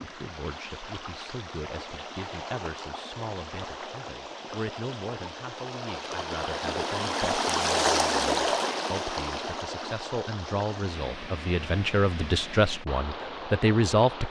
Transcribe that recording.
Your lordship would be so good as to give me ever so small a bit of heaven. Were it no more than half a league, I'd rather have it than a bet in my all pleased with the successful and droll result of the adventure of the distressed one, that they resolved to